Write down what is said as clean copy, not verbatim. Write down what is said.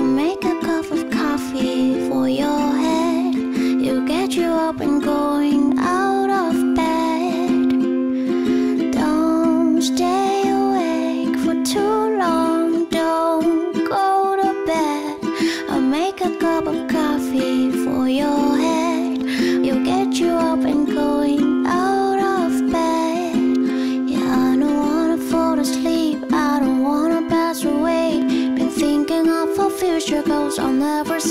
Make a cup of coffee for your head. It'll get you up and going out of bed. Don't stay awake for too long. Don't go to bed. I'll make a cup of coffee for your head. It'll get you up and going out of bed. Yeah, I don't wanna fall asleep. I don't wanna pass away. Been thinking of our future goals. I'll never